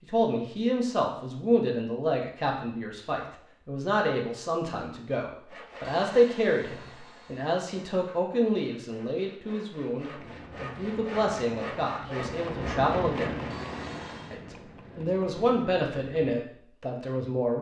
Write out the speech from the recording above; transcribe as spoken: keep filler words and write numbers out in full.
He told me he himself was wounded in the leg at Captain Beer's fight, and was not able some time to go. But as they carried him, and as he took oaken leaves and laid to his wound, and through the blessing of God he was able to travel again. And there was one benefit in it, that there was more